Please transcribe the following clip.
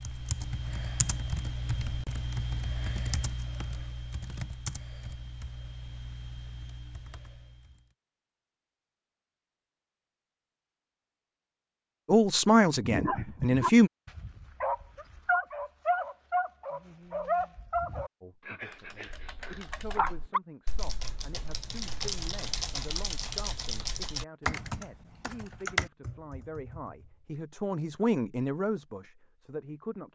All smiles again, and in a few it is covered with something soft, and it has 2 thin legs and a long sharp thing sticking out of its head. He was big enough to fly very high. He had torn his wing in a rose bush so that he could not